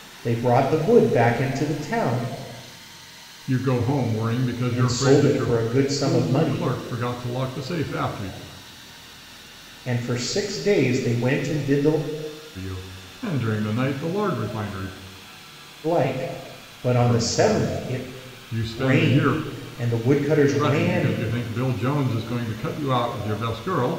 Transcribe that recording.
They brought the wood back into the town. You go home worrying because you're afraid that for a good sum of money. Clerk forgot to lock the safe after you. And for 6 days they went and did and during the night the Lord refinery. But on the 7th it rained, and the woodcutters ran. Because you think Bill Jones is going to cut you out with your best girl.